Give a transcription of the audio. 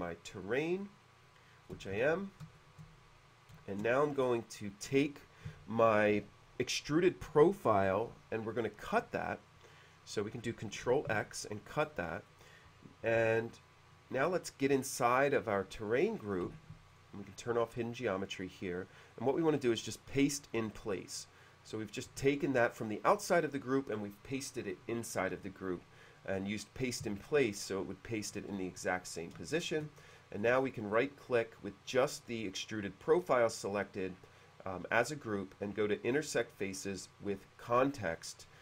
my terrain, which I am. And now I'm going to take my extruded profile and we're going to cut that. So we can do Control X and cut that. And now let's get inside of our terrain group. We can turn off hidden geometry here. And what we want to do is just paste in place. So we've just taken that from the outside of the group and we've pasted it inside of the group and used paste in place so it would paste it in the exact same position. And now we can right click with just the extruded profile selected as a group and go to intersect faces with context